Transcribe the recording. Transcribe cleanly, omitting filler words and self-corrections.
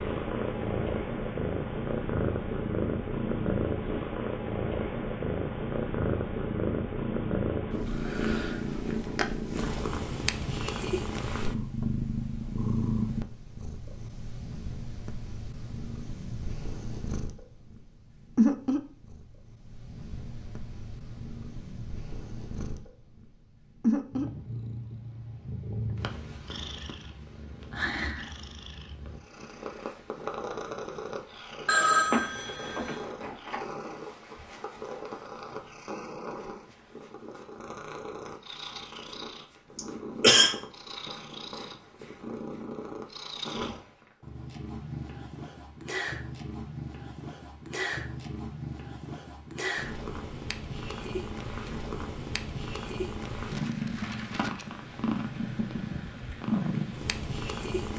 (no speech)